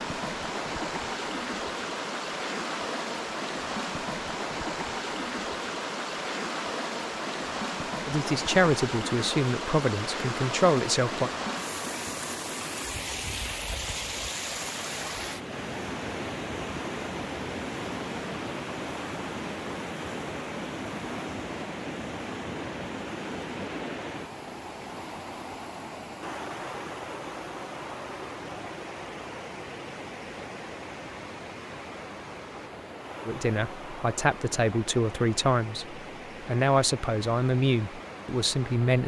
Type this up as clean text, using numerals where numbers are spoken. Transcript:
But it is charitable to assume that Providence can control itself by... At dinner, I tapped the table 2 or 3 times, and now I suppose I am immune. It was simply meant